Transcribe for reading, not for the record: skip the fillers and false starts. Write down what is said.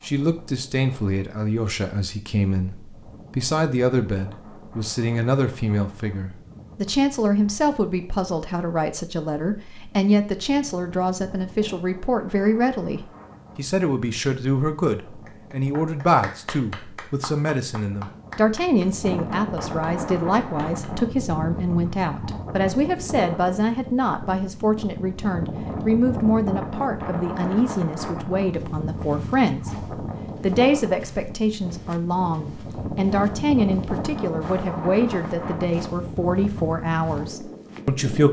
She looked disdainfully at Alyosha as he came in. Beside the other bed was sitting another female figure. The Chancellor himself would be puzzled how to write such a letter, and yet the Chancellor draws up an official report very readily. He said it would be sure to do her good, and he ordered baths, too, with some medicine in them. D'Artagnan, seeing Athos rise, did likewise, took his arm, and went out. But as we have said, Bazin had not, by his fortunate return, removed more than a part of the uneasiness which weighed upon the four friends. The days of expectations are long, and D'Artagnan in particular would have wagered that the days were 44 hours. Don't you feel